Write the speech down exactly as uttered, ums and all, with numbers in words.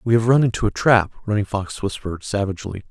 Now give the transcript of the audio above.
We have run into a trap, Running Fox whispered savagely.